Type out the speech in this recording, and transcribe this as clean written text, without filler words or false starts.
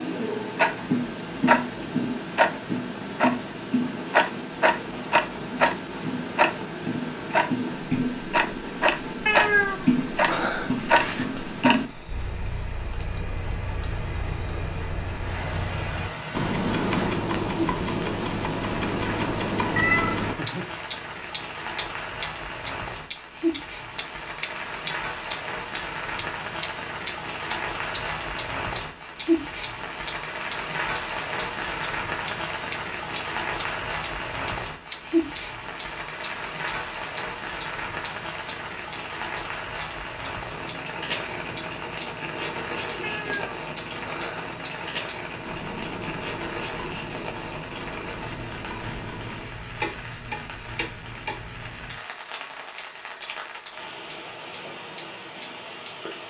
(no speech)